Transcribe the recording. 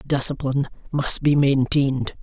Discipline must be maintained.